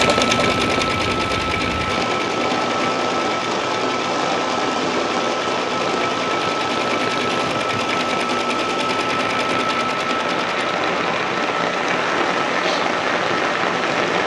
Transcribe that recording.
(no speech)